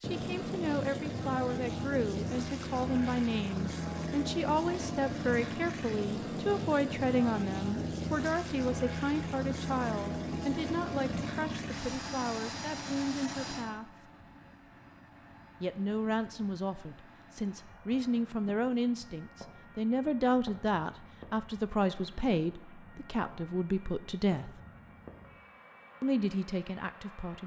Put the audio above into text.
She came to know every flower that grew and to call them by name, and she always stepped very carefully to avoid treading on them, for Dorothy was a kind-hearted child and did not like to crush the pretty flowers that bloomed in her path. Yet no ransom was offered, since, reasoning from their own instincts, they never doubted that, after the price was paid, the captive would be put to death. Only did he take an active part